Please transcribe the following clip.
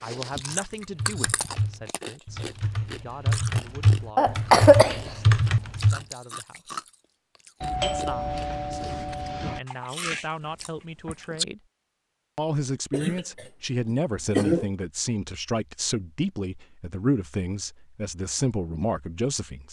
I will have nothing to do with it, said Fritz. He got up from the wooden block and jumped out of the house. It's thine, said, and now wilt thou not help me to a trade? All his experience, she had never said anything that seemed to strike so deeply at the root of things as this simple remark of Josephine's.